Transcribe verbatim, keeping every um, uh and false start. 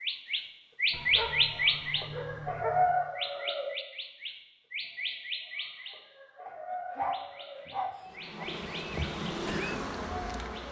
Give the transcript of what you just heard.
(no speech)